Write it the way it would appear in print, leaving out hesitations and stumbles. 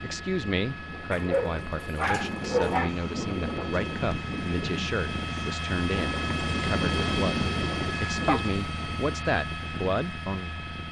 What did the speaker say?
"Excuse me," cried Nikolai Parfenovitch, suddenly noticing that the right cuff of Mitya's shirt was turned in and covered with blood. "Excuse me, what's that? Blood?"